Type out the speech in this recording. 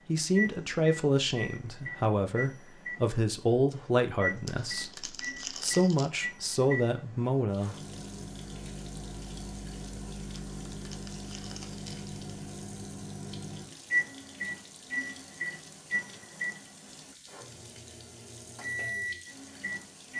He seemed a trifle ashamed, however, of his old lightheartedness, so much so that Mona